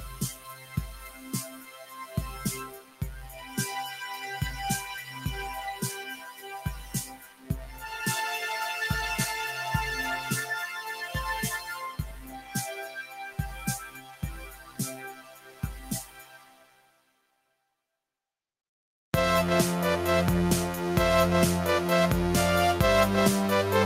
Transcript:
(no speech)